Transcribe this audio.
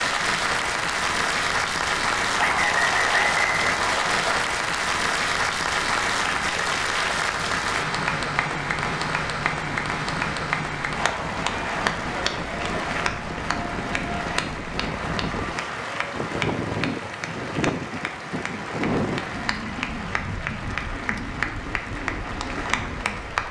(no speech)